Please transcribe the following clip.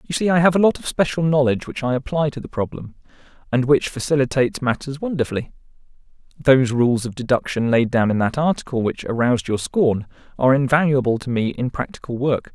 You see, I have a lot of special knowledge which I apply to the problem, and which facilitates matters wonderfully. Those rules of deduction laid down in that article which aroused your scorn are invaluable to me in practical work.